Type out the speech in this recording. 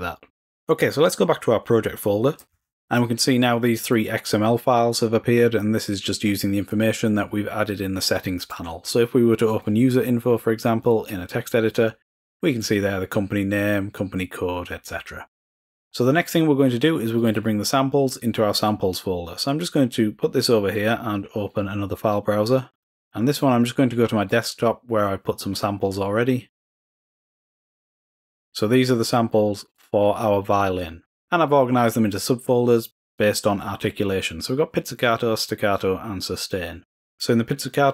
that. Okay, so let's go back to our project folder. And we can see now these 3 XML files have appeared, and this is just using the information that we've added in the settings panel. So if we were to open user info, for example, in a text editor, we can see there the company name, company code, etc. So the next thing we're going to do is we're going to bring the samples into our samples folder. So I'm just going to put this over here and open another file browser. And this one I'm just going to go to my desktop where I put some samples already. So these are the samples for our violin. And I've organised them into subfolders based on articulation. So we've got pizzicato, staccato and sustain. So in the pizzicato